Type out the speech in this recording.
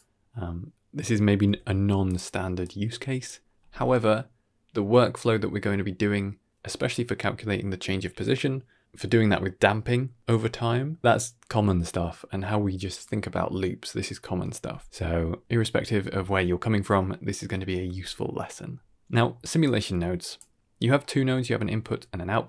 This is maybe a non-standard use case. However, the workflow that we're going to be doing, especially for calculating the change of position, for doing that with damping over time, that's common stuff. And how we just think about loops, this is common stuff. So irrespective of where you're coming from, this is going to be a useful lesson. Now, simulation nodes. You have two nodes, you have an input and an output.